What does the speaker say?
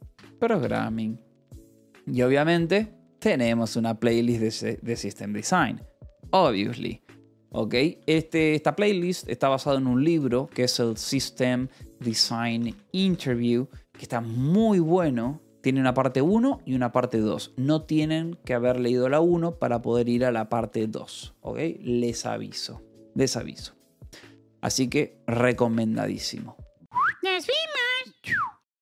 Programming. Y obviamente tenemos una playlist de System Design. Obviously. ¿Ok? Esta playlist está basada en un libro que es el System Design Interview, que está muy bueno. Tiene una parte 1 y una parte 2. No tienen que haber leído la 1 para poder ir a la parte 2. ¿Ok? Les aviso. Así que recomendadísimo. ¡Nos vemos!